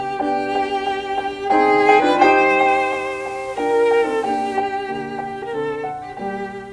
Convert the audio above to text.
(no speech)